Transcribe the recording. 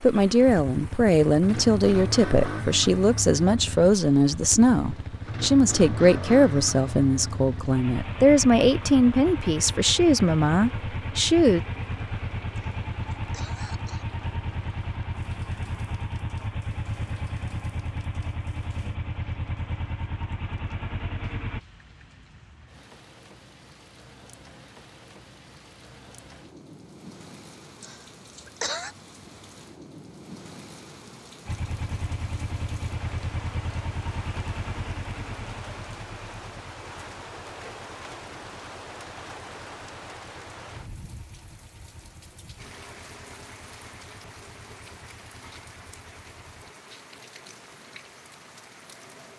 But my dear Ellen, pray lend Matilda your tippet, for she looks as much frozen as the snow. She must take great care of herself in this cold climate. There is my 18-penny piece for shoes, Mamma. Shoes.